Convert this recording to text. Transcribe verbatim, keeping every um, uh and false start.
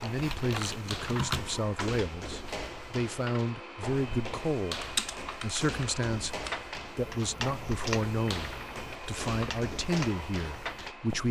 In many places of the coast of South Wales, they found very good coal, a circumstance that was not before known. To find our tinder here, which we